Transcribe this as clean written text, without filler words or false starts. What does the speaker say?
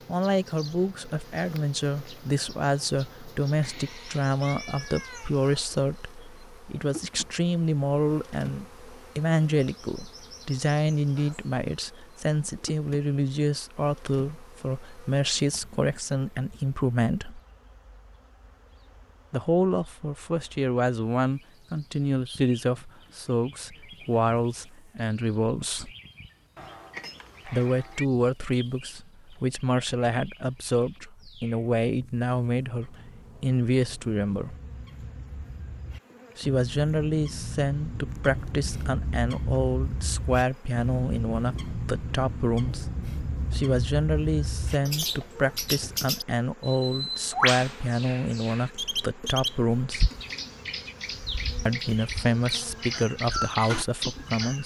Unlike her books of adventure, this was a domestic drama of the purest sort. It was extremely moral and evangelical, designed indeed by its sensitively religious author for Mercy's correction and improvement. The whole of her first year was one continual series of sulks, quarrels, and revolts. There were 2 or 3 books which Marcella had absorbed in a way it now made her envious to remember. She was generally sent to practice on an old square piano in one of the top rooms. Had been a famous speaker of the House of Commons.